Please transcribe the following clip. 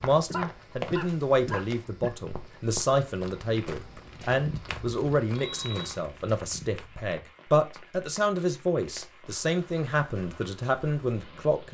Marston had bidden the waiter leave the bottle and the siphon on the table, and was already mixing himself another stiff peg. But at the sound of his voice, the same thing happened that had happened when the clock